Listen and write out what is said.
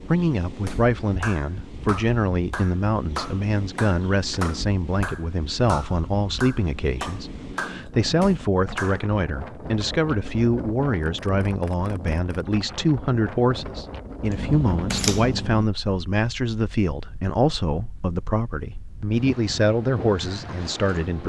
Bringing up with rifle in hand, for generally in the mountains a man's gun rests in the same blanket with himself on all sleeping occasions, they sallied forth to reconnoiter and discovered a few warriors driving along a band of at least 200 horses. In a few moments the whites found themselves masters of the field and also of the property. Immediately saddled their horses and started in